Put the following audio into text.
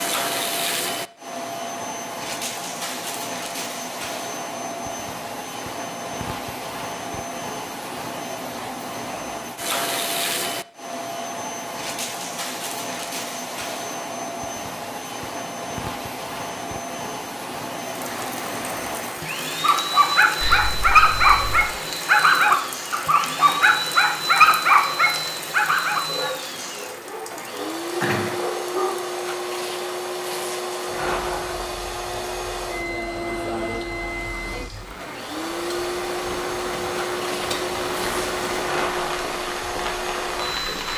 (no speech)